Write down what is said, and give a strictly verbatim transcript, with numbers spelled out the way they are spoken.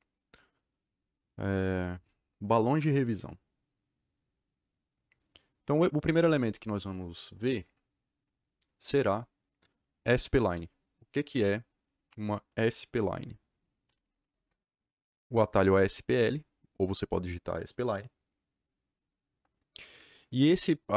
É, balões de revisão. Então, o primeiro elemento que nós vamos ver será spline. O que, que é uma spline? O atalho é S P L, ou você pode digitar spline. E esse